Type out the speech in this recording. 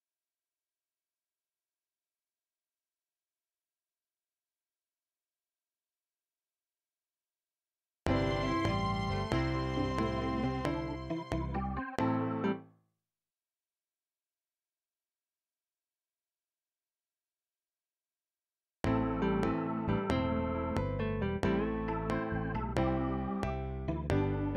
(no speech)